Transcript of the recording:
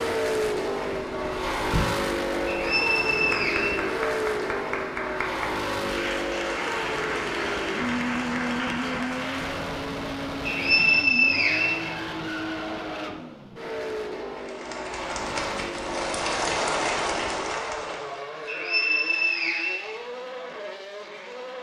(no speech)